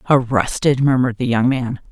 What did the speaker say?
"Arrested," murmured the young man.